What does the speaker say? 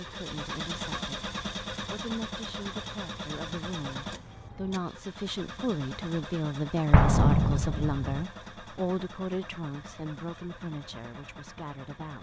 The curtains in the socket was enough to show the character of the room, though not sufficient fully to reveal the various articles of lumber, old corded trunks, and broken furniture which were scattered about.